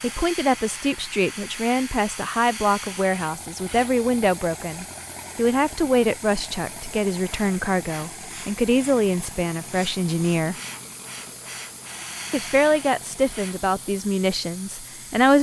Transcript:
He pointed up a steep street which ran past a high block of warehouses with every window broken. He would have to wait at Rustchuk to get his return cargo, and could easily inspan a fresh engineer. He fairly got stiffened about these munitions, and I was